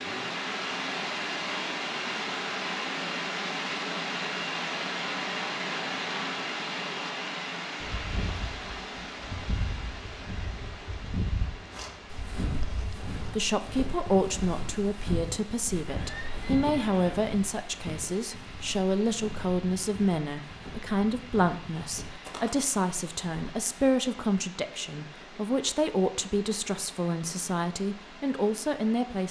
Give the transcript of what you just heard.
The shopkeeper ought not to appear to perceive it. He may, however, in such cases, show a little coldness of manner, a kind of bluntness, a decisive tone, a spirit of contradiction, of which they ought to be distrustful in society, and also in their place